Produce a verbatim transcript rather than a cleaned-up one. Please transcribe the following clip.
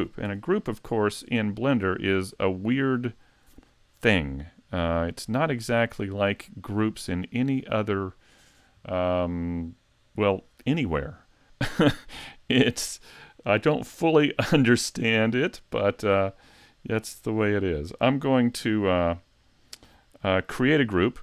And a group, of course, in Blender is a weird thing. Uh, it's not exactly like groups in any other, um, well, anywhere. It's, I don't fully understand it, but uh, that's the way it is. I'm going to uh, uh, create a group.